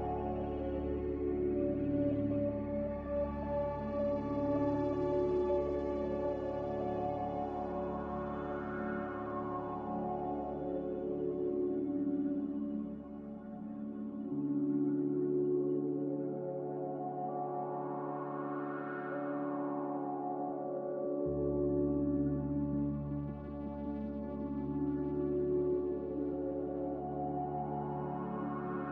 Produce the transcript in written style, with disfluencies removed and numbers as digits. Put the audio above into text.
(no speech)